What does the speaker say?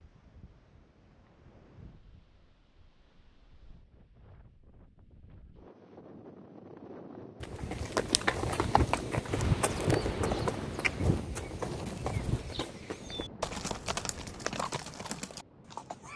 (no speech)